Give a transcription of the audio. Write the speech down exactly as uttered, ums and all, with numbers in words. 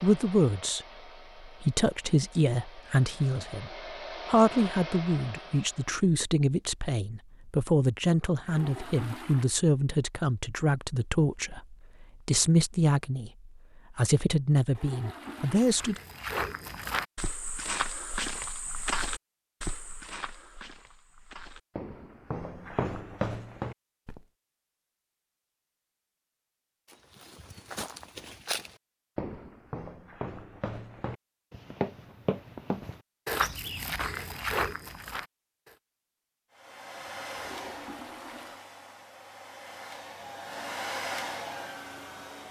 With the words, he touched his ear and healed him. Hardly had the wound reached the true sting of its pain before the gentle hand of him whom the servant had come to drag to the torture dismissed the agony as if it had never been, and there stood...